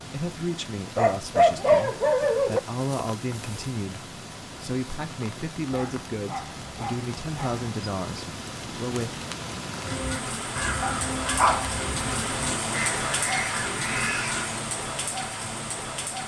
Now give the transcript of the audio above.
It hath reached me, O auspicious king, that Ala al-Din continued, so he packed me 50 loads of goods and gave me 10,000 dinars, wherewith